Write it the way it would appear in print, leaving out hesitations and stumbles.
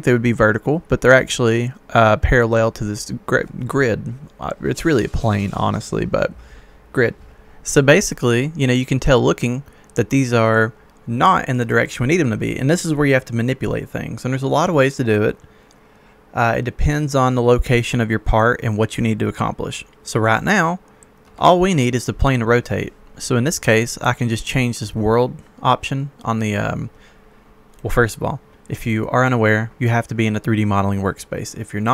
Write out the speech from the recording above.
they would be vertical, but they're actually parallel to this grid. It's really a plane, honestly, but grid. So basically, you know, you can tell looking that these are not in the direction we need them to be, and this is where you have to manipulate things, and there's a lot of ways to do it. It depends on the location of your part and what you need to accomplish. So right now, all we need is the plane to rotate. So in this case, I can just change this world option on the, well, first of all, if you are unaware, you have to be in a 3D modeling workspace. If you're not,